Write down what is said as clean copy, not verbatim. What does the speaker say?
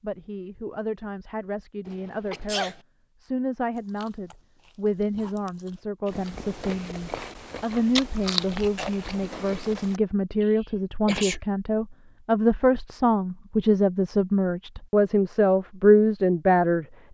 But he, who other times had rescued me in other peril, soon as I had mounted, within his arms encircled and sustained me. Of a new pang behooves me to make verses and give material to the 20th canto of the first song, which is of the submerged. Was himself bruised and battered